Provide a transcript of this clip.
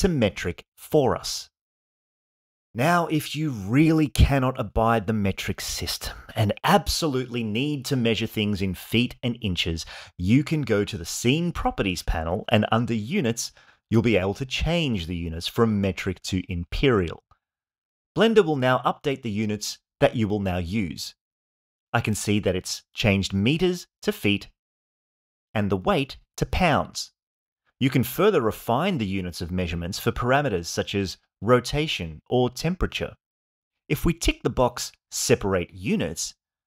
to metric for us. Now, if you really cannot abide the metric system and absolutely need to measure things in feet and inches, you can go to the Scene Properties panel, and under Units, you'll be able to change the units from metric to imperial. Blender will now update the units that you will now use. I can see that it's changed meters to feet and the weight to pounds. You can further refine the units of measurements for parameters such as rotation or temperature. If we tick the box Separate Units,